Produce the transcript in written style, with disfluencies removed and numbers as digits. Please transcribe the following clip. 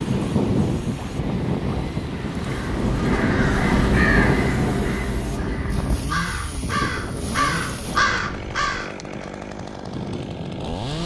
(no speech)